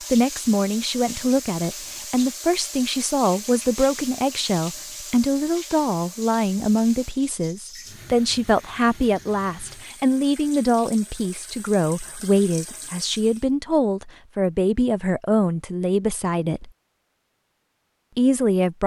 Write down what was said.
The next morning she went to look at it, and the first thing she saw was the broken eggshell and a little doll lying among the pieces. Then she felt happy at last, and leaving the doll in peace to grow, waited, as she had been told, for a baby of her own to lay beside it. Easily I've brought